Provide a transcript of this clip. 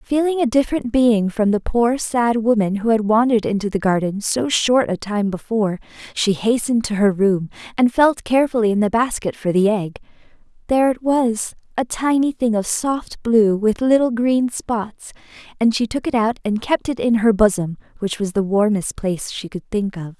feeling a different being from the poor, sad woman who had wandered into the garden so short a time before. She hastened to her room and felt carefully in the basket for the egg. There it was, a tiny thing of soft blue with little green spots, and she took it out and kept it in her bosom, which was the warmest place she could think of.